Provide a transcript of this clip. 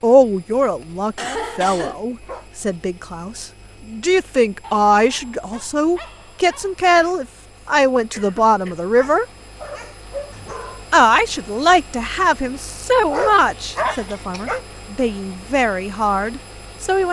"Oh, you're a lucky fellow," said Big Klaus. "Do you think I should also get some cattle if I went to the bottom of the river?" "Oh, I should like to have him so much," said the farmer, begging very hard. So he went